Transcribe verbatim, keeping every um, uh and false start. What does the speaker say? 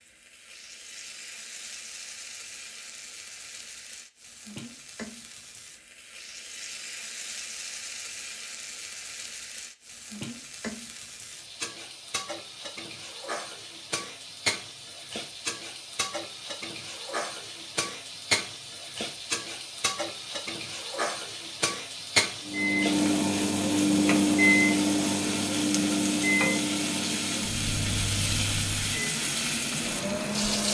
(no speech)